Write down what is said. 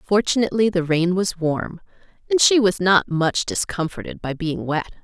Fortunately, the rain was warm, and she was not much discomforted by being wet.